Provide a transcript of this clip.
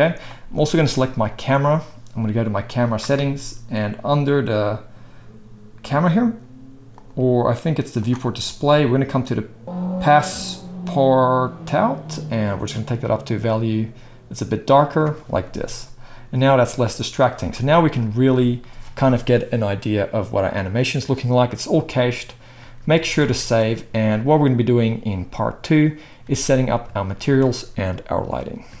Okay, I'm also going to select my camera. I'm going to go to my camera settings, and under the camera here, or I think it's the viewport display, we're going to come to the passport out, and we're just going to take that up to a value that's a bit darker, like this. And now that's less distracting. So now we can really kind of get an idea of what our animation is looking like. It's all cached. Make sure to save, and what we're going to be doing in part 2 is setting up our materials and our lighting.